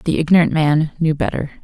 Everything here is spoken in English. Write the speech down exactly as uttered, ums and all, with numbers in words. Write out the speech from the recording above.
The ignorant man knew better.